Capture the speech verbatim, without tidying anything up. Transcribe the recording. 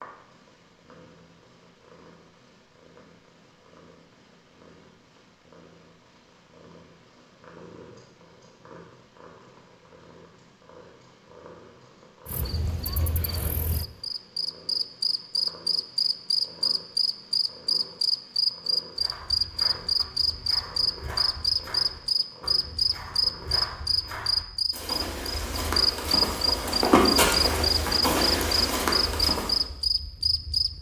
(no speech)